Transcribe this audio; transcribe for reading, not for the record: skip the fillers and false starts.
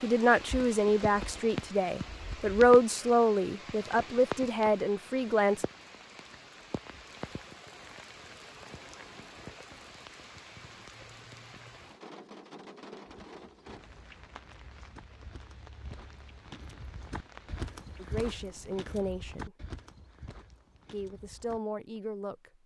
He did not choose any back street today, but rode slowly, with uplifted head and free glance. Gracious inclination. He with a still more eager look